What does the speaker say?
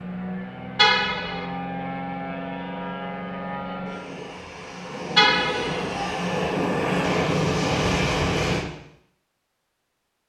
(no speech)